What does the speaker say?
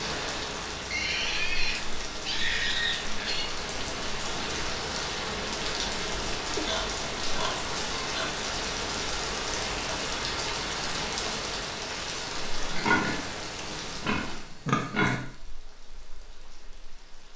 (no speech)